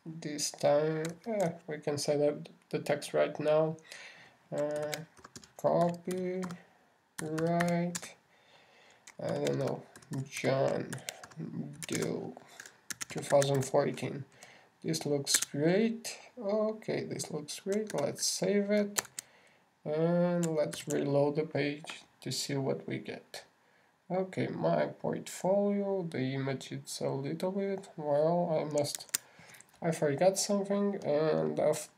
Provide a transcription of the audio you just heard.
this time we can set up the text right now. Copyright, I don't know, John Doe 2014. This looks great. Okay, this looks great. Let's save it and let's reload the page to see what we get. Okay, my portfolio, the image is a little bit, well, I forgot something, and